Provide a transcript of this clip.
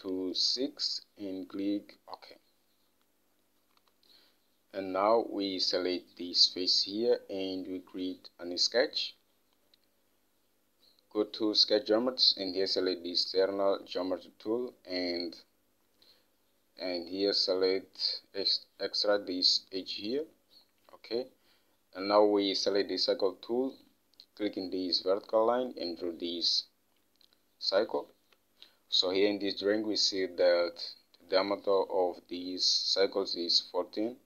to 6 and click OK. And now we select this face here and we create a new sketch. Go to sketch geometry and here select the external geometry tool and here select extract this edge here. Okay, and now we select the circle tool, clicking this vertical line and draw this circle. So here in this drawing we see that the diameter of these circles is 14